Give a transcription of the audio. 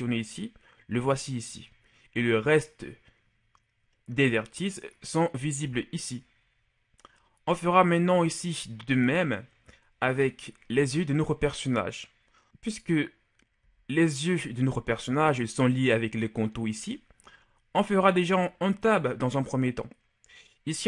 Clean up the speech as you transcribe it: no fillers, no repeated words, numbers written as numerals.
ici, le voici ici. Et le reste des vertices sont visibles ici. On fera maintenant ici de même avec les yeux de notre personnage. Puisque les yeux de notre personnage sont liés avec les contours ici, on fera déjà un tab dans un premier temps. Ici,